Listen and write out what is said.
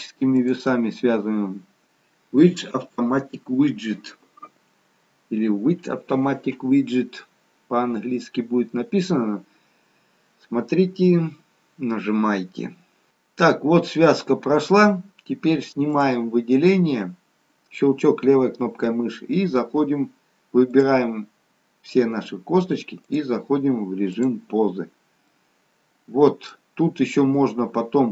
автоматическими весами связываем. Width Automatic Widget. Или With Automatic Widget. По-английски будет написано. Смотрите, нажимайте. Так, вот связка прошла. Теперь снимаем выделение. Щелчок левой кнопкой мыши. И заходим, выбираем все наши косточки и заходим в режим позы. Вот тут еще можно потом